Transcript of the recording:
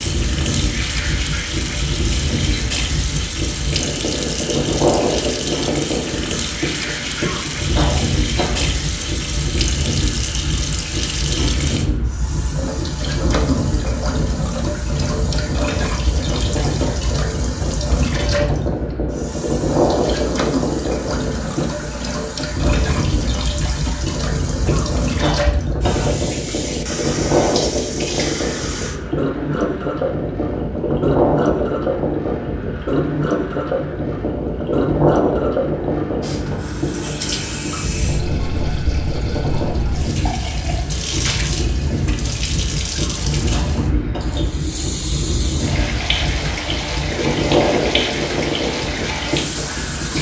(no speech)